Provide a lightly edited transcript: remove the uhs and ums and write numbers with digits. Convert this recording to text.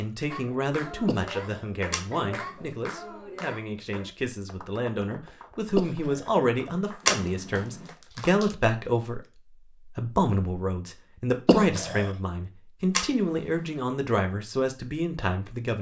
and taking rather too much of the Hungarian wine, Nicholas, having exchanged kisses with the landowner, with whom he was already on the friendliest terms, galloped back over abominable roads in the brightest frame of mind, continually urging on the driver so as to be in time for the governor.